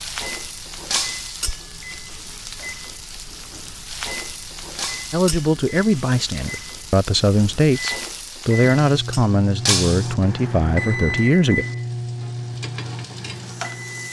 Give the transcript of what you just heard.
Eligible to every bystander throughout the southern states, though they are not as common as they were 25 or 30 years ago.